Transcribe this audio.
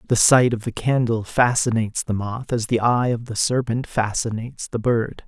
The sight of the candle fascinates the moth as the eye of the serpent fascinates the bird.